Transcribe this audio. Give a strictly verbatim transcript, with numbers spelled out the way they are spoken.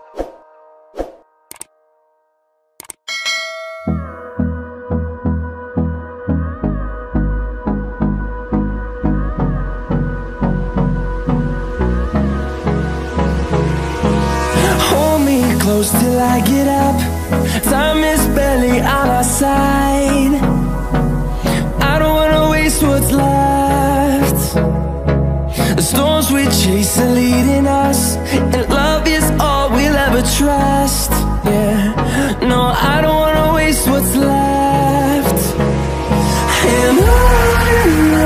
Till I get up, time is barely on our side. I don't wanna waste what's left. The storms we chase are leading us, and love is all we'll ever trust. Yeah, no, I don't wanna waste what's left. And on